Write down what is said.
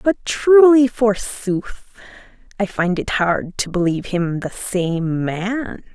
But truly, forsooth, I find it hard to believe him the same man.